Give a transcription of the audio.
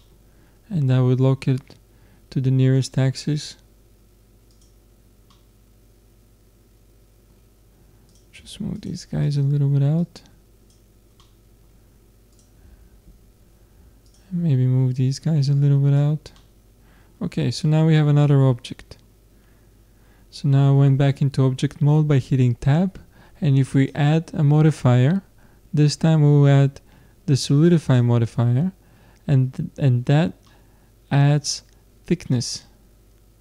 and I would lock it to the nearest axis. Just move these guys a little bit out. And maybe move these guys a little bit out. Okay, so now we have another object. So now I went back into object mode by hitting tab, and if we add a modifier, this time we will add the solidify modifier, and that adds thickness.